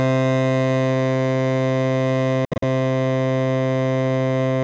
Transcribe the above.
(no speech)